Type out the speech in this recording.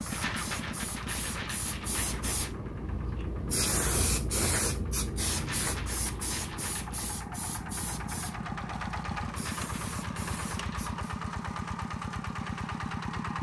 (no speech)